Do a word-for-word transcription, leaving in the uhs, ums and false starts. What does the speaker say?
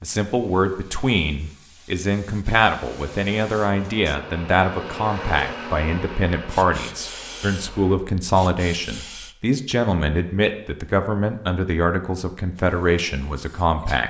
A simple word between is incompatible with any other idea than that of a compact by independent parties. Principle of consolidation. These gentlemen admit that the government under the Articles of Confederation was a compact.